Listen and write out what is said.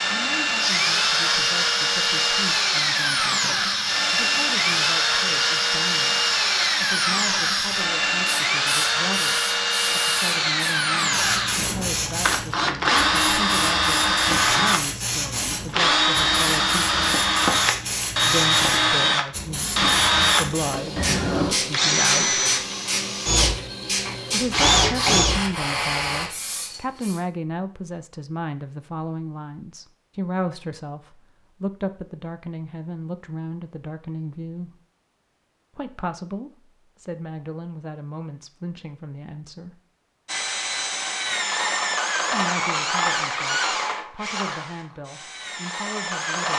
Captain Wragge now possessed his mind of the following lines. She roused herself, looked up at the darkening heaven, looked round at the darkening view. "Quite possible," said Magdalen, without a moment's flinching from the answer. Maggie recovered himself, pocketed the handbill, and followed her leader